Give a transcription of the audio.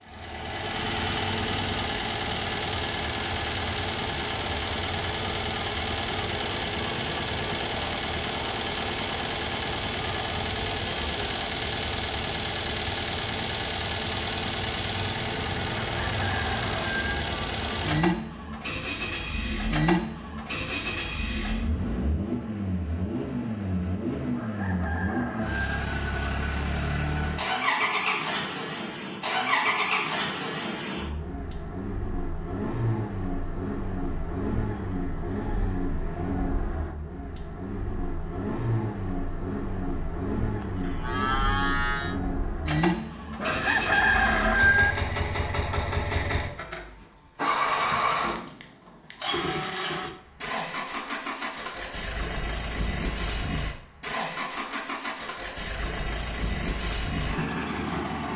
(no speech)